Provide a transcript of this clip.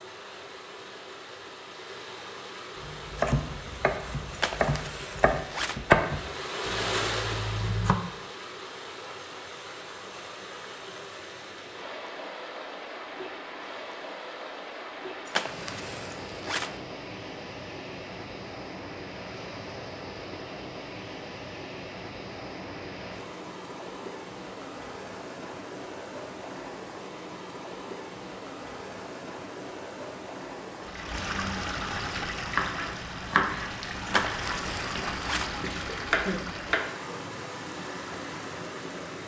(no speech)